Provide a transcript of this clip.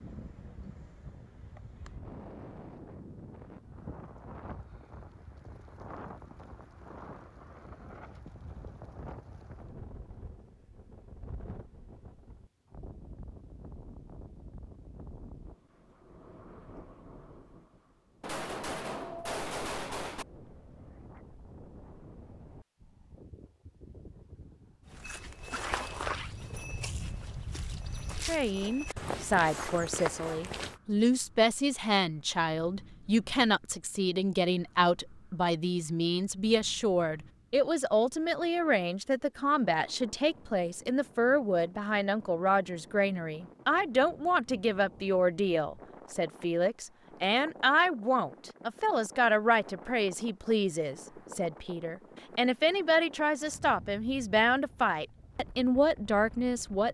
Train, sighed poor Cicely. Loose Bessie's hand, child. You cannot succeed in getting out by these means, be assured. It was ultimately arranged that the combat should take place in the fir wood behind Uncle Roger's granary. I don't want to give up the ordeal, said Felix, and I won't. A fella's got a right to pray as he pleases, said Peter, and if anybody tries to stop him, he's bound to fight. In what darkness, what